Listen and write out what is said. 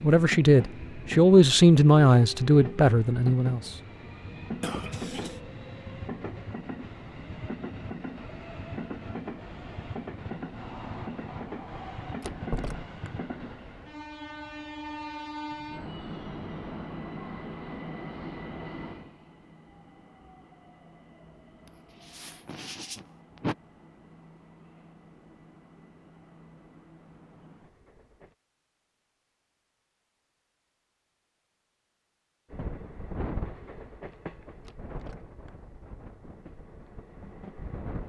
Whatever she did, she always seemed in my eyes to do it better than anyone else.